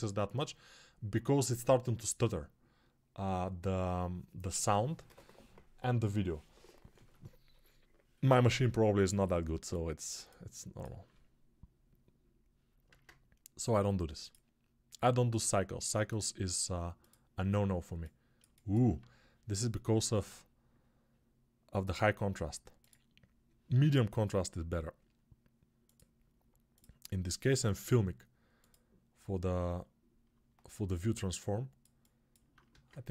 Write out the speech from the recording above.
that much because it's starting to stutter the sound and the video. My machine probably is not that good, so it's normal. So I don't do this. I don't do cycles. Cycles is a no-no for me. Ooh, this is because of the high contrast. Medium contrast is better. In this case, and filmic for the view transform.